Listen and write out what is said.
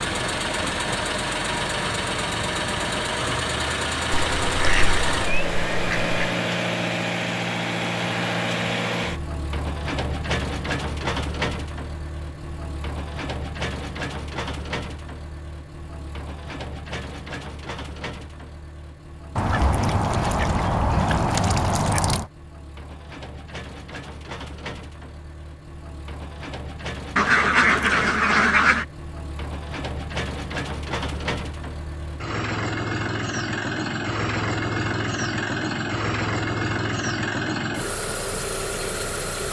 (no speech)